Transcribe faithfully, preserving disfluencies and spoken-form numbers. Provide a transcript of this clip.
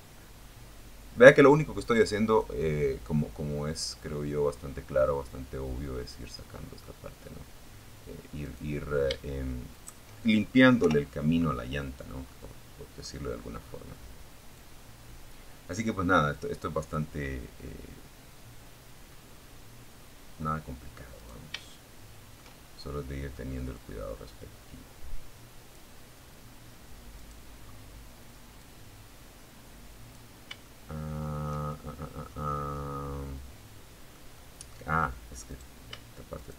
Vea que lo único que estoy haciendo, eh, como, como es, creo yo, bastante claro, bastante obvio, es ir sacando esta parte, ¿no? Eh, ir ir eh, limpiándole el camino a la llanta, ¿no? Por, por decirlo de alguna forma. Así que pues nada, esto, esto es bastante... Eh, nada complicado, vamos. Solo es de ir teniendo el cuidado respectivo. Ah, ah, ah, ah, ah, es que esta parte